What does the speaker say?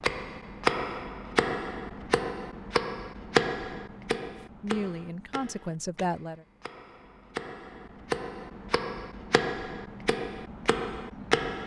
merely in consequence of that letter.